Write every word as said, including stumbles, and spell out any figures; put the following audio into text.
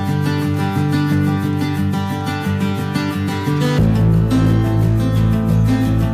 (no speech)